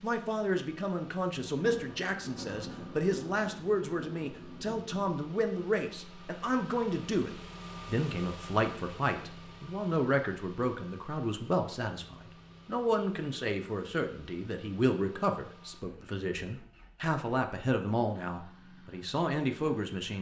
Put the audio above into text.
My father has become unconscious, so Mr. Jackson says, but his last words were to me, tell Tom to win the race, and I'm going to do it. Then came a flight for fight, and while no records were broken, the crowd was well satisfied. No one can say for a certainty that he will recover, spoke the physician, half a lap ahead of them all now, but he saw Andy Foger's machine